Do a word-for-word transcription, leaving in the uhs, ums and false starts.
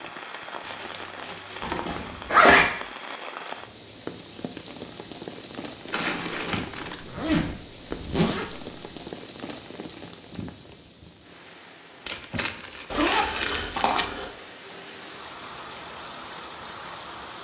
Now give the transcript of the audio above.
(no speech)